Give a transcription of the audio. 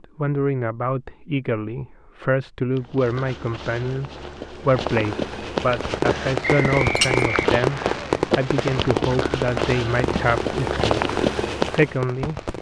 wandering about eagerly, first to look where my companions were placed, but as I saw no sign of them, I began to hope that they might have escaped. Secondly,